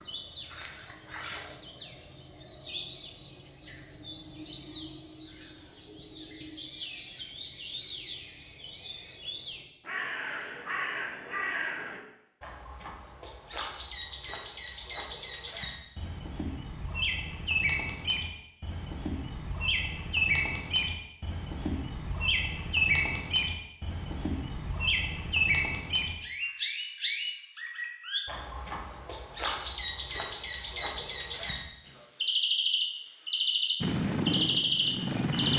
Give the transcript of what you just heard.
(no speech)